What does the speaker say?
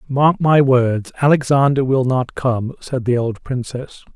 "Mark my words, Alexander will not come," said the old princess.